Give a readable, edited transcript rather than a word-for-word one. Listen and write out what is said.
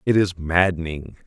It is maddening.